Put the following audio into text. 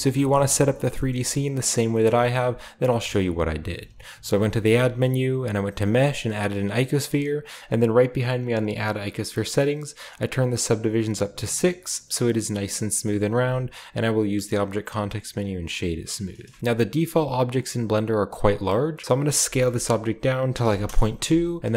So if you want to set up the 3D scene the same way that I have, then I'll show you what I did. So I went to the Add menu and I went to Mesh and added an icosphere, and then right behind me on the Add Icosphere settings, I turned the subdivisions up to 6 so it is nice and smooth and round, and I will use the Object Context menu and shade it smooth. Now the default objects in Blender are quite large, so I'm going to scale this object down to like a 0.2, and